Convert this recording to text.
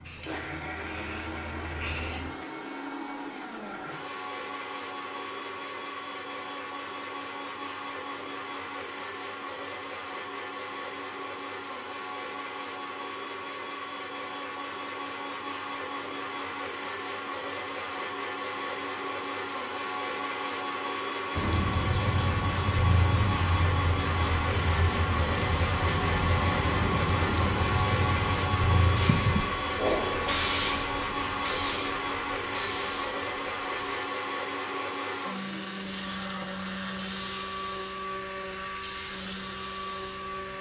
(no speech)